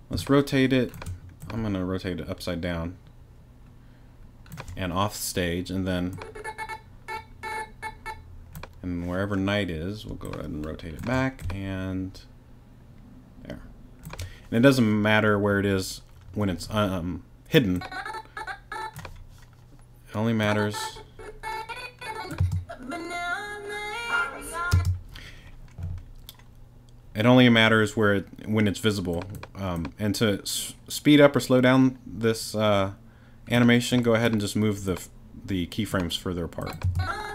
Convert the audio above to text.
Let's rotate it. I'm going to rotate it upside down and off stage, and then wherever night is, we'll go ahead and rotate it back, and there. And it doesn't matter where it is when it's hidden. It only matters where when it's visible. And to speed up or slow down this animation, go ahead and just move the keyframes further apart.